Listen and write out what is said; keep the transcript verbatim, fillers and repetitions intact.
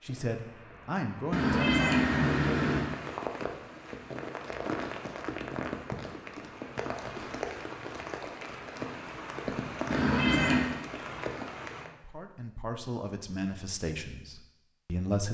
She said, "I'm going to tell Mom." Part and parcel of its manifestations, unless